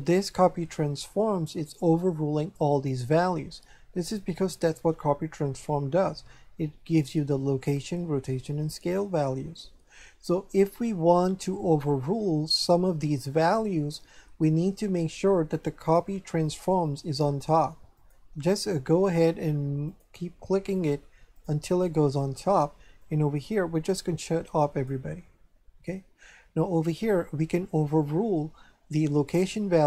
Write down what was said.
This copy transforms is overruling all these values. This is because that's what copy transform does. It gives you the location, rotation, and scale values. So if we want to overrule some of these values, we need to make sure that the copy transforms is on top. Just go ahead and keep clicking it until it goes on top. And over here, we're just going to shut off everybody. Okay. Now over here, we can overrule the location value